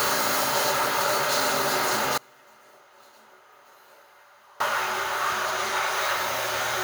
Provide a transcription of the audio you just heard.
(no speech)